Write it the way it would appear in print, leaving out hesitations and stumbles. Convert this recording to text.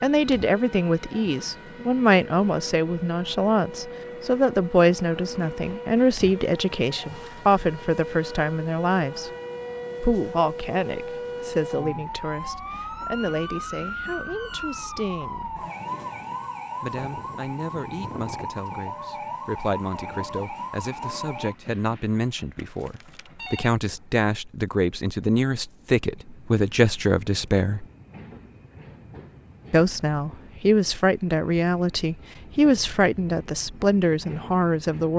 and they did everything with ease, one might almost say with nonchalance, so that the boys noticed nothing, and received education, often for the first time in their lives. "Pooh, volcanic," says the leading tourist, and the ladies say, "How interesting." "Madame, I never eat muscatel grapes," replied Monte Cristo, as if the subject had not been mentioned before. The Countess dashed the grapes into the nearest thicket with a gesture of despair. Ghost now. He was frightened at reality. He was frightened at the splendors and horrors of the